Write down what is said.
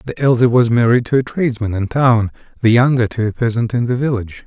The elder was married to a tradesman in town, the younger to a peasant in the village.